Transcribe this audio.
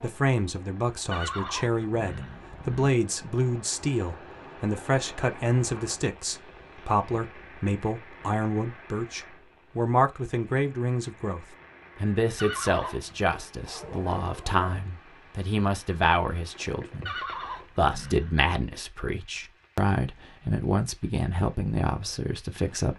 The frames of their bucksaws were cherry red, the blades blued steel, and the fresh-cut ends of the sticks, poplar, maple, ironwood, birch, were marked with engraved rings of growth. And this itself is justice, the law of time, that he must devour his children. Thus did madness preach. Cried, and at once began helping the officers to fix up